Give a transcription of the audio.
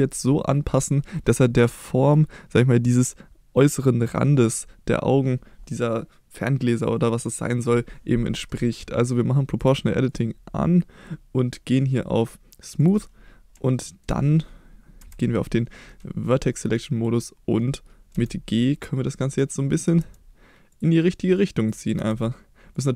jetzt so anpassen, dass er der Form, sag ich mal, dieses äußeren Randes der Augen, dieser Ferngläser oder was es sein soll, eben entspricht. Also wir machen Proportional Editing an und gehen hier auf Smooth und dann gehen wir auf den Vertex Selection Modus und mit G können wir das Ganze jetzt so ein bisschen in die richtige Richtung ziehen einfach.